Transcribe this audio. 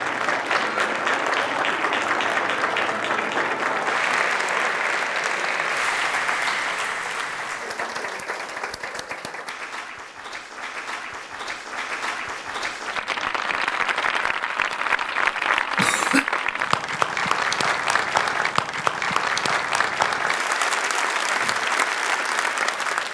(no speech)